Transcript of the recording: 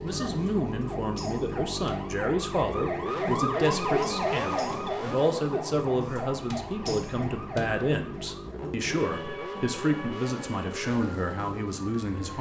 Mrs. Moon informed me that her son, Jerry's father, was a desperate scamp, and also that several of her husband's people had come to bad ends. To be sure, his frequent visits might have shown her how he was losing his